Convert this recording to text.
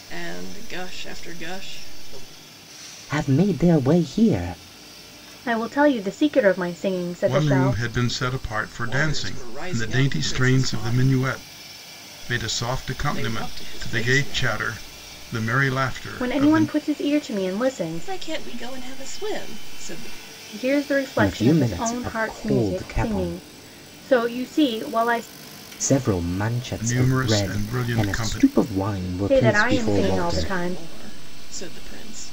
and gush after gush have made their way here. I will tell you the secret of my singing, said the shell. One room had been set apart for dancing, and the dainty strains of the minuet made a soft accompaniment to the gay chatter, the merry laughter. When anyone puts his ear to me and listens, why can't we go and have a swim? Said he hears the reflection of his own heart's music singing. So you see, while I several manchets of bread and a stoup of wine were placed before Walter. All the time, said the prince.